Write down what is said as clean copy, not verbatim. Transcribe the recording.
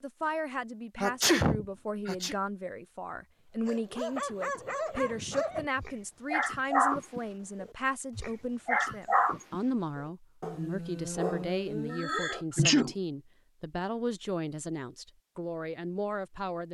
The fire had to be passed through before he had gone very far, and when he came to it, Peter shook the napkins 3 times in the flames, and a passage opened for Trim. On the morrow, a murky December day in the year 1417, the battle was joined as announced. Glory and more of power